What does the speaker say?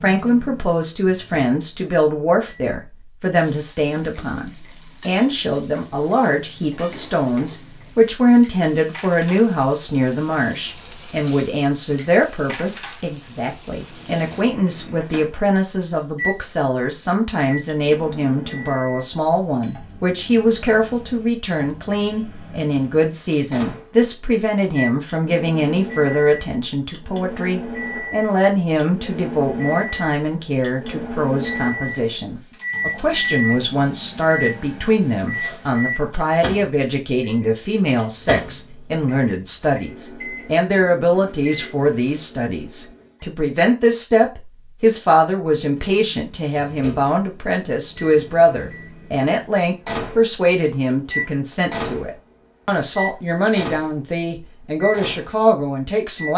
Franklin proposed to his friends to build a wharf there for them to stand upon, and showed them a large heap of stones which were intended for a new house near the marsh, and would answer their purpose exactly. An acquaintance with the apprentices of the booksellers sometimes enabled him to borrow a small one, which he was careful to return clean and in good season. This prevented him from giving any further attention to poetry, and led him to devote more time and care to prose compositions. A question was once started between them on the propriety of educating the female sex in learned studies, and their abilities for these studies. To prevent this step, his father was impatient to have him bound apprentice to his brother, and at length persuaded him to consent to it. "I want to salt your money down, Thee, and go to Chicago and take some